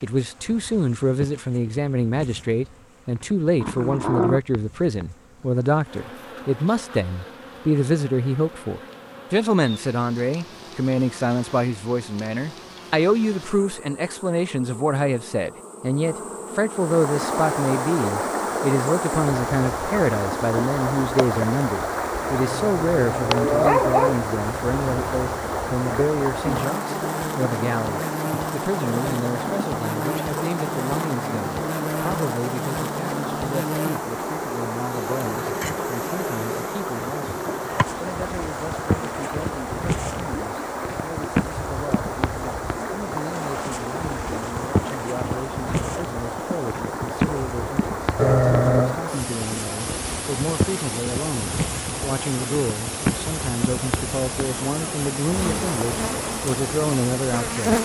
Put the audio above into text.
It was too soon for a visit from the examining magistrate, and too late for one from the director of the prison, or the doctor. It must, then, be the visitor he hoped for. "Gentlemen," said Andre, commanding silence by his voice and manner, "I owe you the proofs and explanations of what I have said." And yet, frightful though this spot may be, it is looked upon as a kind of paradise by the men whose days are numbered. It is so rare for them to leave the lines then for any other place than the barrier of St. Jacques or the gallery. The prisoners, in their expressive language, have named it the Lion's Den, probably because the passage to that keep was frequently not above, and sometimes the keepers also. Whenever it was thus further condemned in the first times, there was the law to be followed. Some of the inmates of the Lion's Den were watching the operations of the prisoners forward with considerable interest. Sometimes talking to one another, but more frequently alone, watching the door, which sometimes opens to call forth one from the gloomy assemblage, or to throw in another outside.